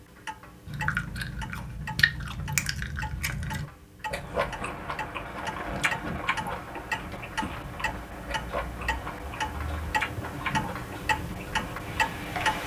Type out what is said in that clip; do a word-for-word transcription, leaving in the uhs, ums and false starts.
(no speech)